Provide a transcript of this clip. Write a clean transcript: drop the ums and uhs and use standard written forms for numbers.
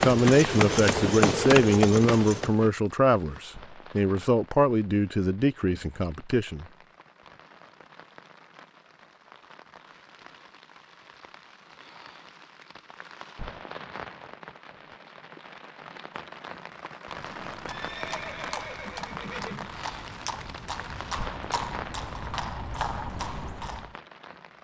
Combination effects of great saving in the number of commercial travelers, a result partly due to the decrease in competition.